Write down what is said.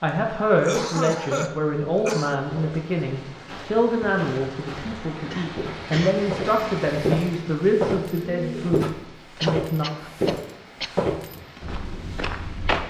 I have heard a legend where an old man in the beginning killed an animal for the people to eat, and then instructed them to use the ribs of the dead food to make knives.